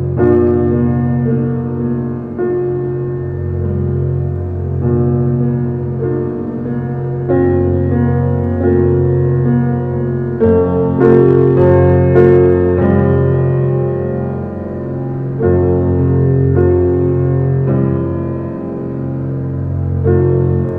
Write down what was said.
(no speech)